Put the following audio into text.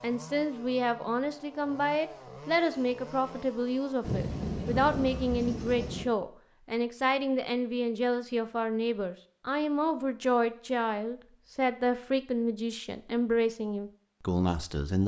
And since we have honestly come by it, let us make a profitable use of it, without making any great show, and exciting the envy and jealousy of our neighbors. I am overjoyed, child, said the African magician, embracing him. Schoolmasters, in